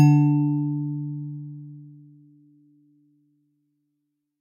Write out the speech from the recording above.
(no speech)